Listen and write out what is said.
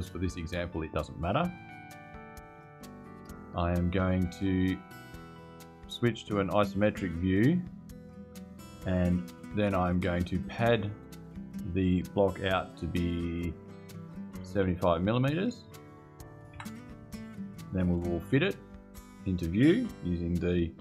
For this example, it doesn't matter. I am going to switch to an isometric view, and then I'm going to pad the block out to be 75 millimeters. Then we will fit it into view using the